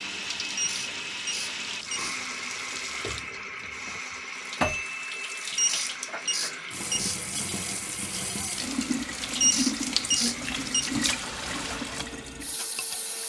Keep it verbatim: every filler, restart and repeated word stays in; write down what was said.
(no speech)